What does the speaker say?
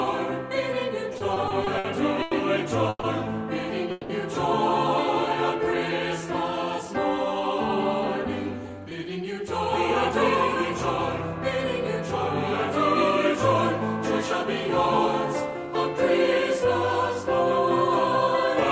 (no speech)